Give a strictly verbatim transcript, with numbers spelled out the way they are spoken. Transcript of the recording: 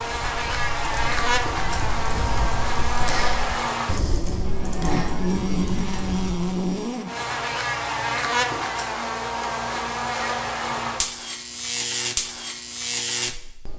(no speech)